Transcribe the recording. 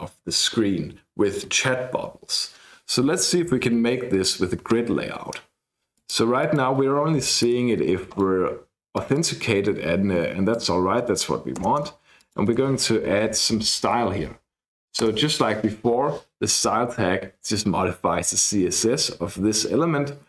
of the screen with chat bubbles. So let's see if we can make this with a grid layout. So right now we're only seeing it if we're authenticated, and that's all right, that's what we want. And we're going to add some style here. So just like before, the style tag just modifies the CSS of this element,